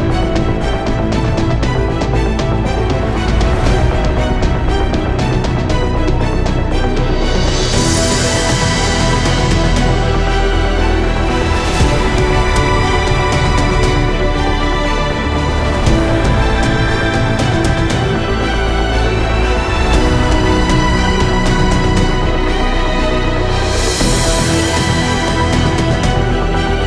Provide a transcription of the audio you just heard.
(no speech)